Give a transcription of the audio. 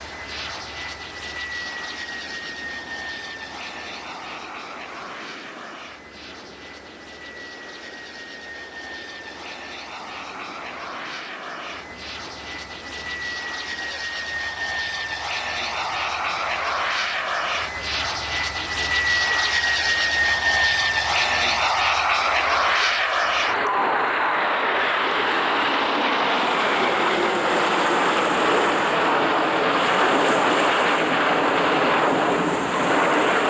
(no speech)